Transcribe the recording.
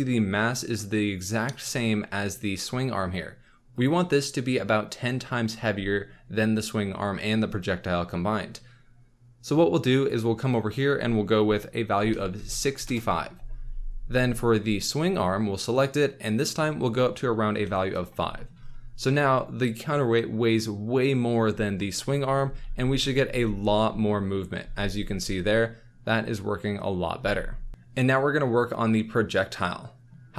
The mass is the exact same as the swing arm here. We want this to be about 10 times heavier than the swing arm and the projectile combined. So what we'll do is we'll come over here and we'll go with a value of 65. Then for the swing arm, we'll select it, and this time we'll go up to around a value of 5. So now the counterweight weighs way more than the swing arm, and we should get a lot more movement. As you can see there, that is working a lot better. And now we're going to work on the projectile.